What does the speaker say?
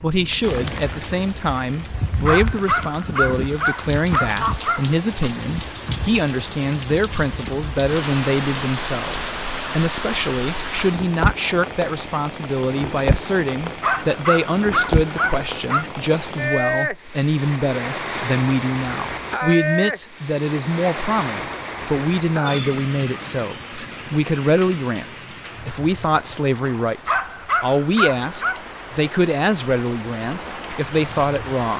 But he should, at the same time, brave the responsibility of declaring that, in his opinion, he understands their principles better than they did themselves. And especially, should he not shirk that responsibility by asserting that they understood the question just as well and even better than we do now. We admit that it is more prominent, but we denied that we made it so. We could readily grant, if we thought slavery right. All we ask, they could as readily grant if they thought it wrong.